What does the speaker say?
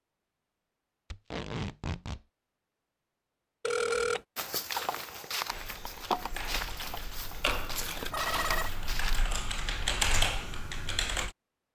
(no speech)